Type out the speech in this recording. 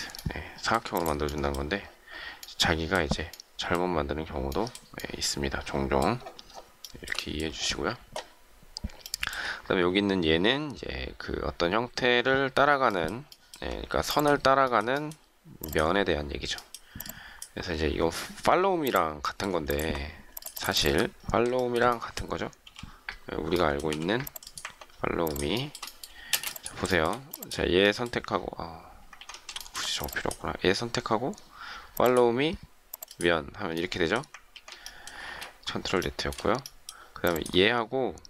사각형으로 만들어준다는 건데 자기가 이제 잘못 만드는 경우도 있습니다. 종종 이렇게 이해해 주시고요. 그 다음에 여기 있는 얘는 이제 그 어떤 형태를 따라가는 그러니까 선을 따라가는 면에 대한 얘기죠. 그래서 이제 이거 팔로우미랑 같은 건데 사실 팔로우미랑 같은 거죠. 우리가 알고 있는 팔로우미. 자, 보세요. 자, 얘 선택하고 굳이 저거 필요 없구나. 얘 선택하고 팔로우미 면 하면 이렇게 되죠. 컨트롤 Z였고요. 그 다음에 얘하고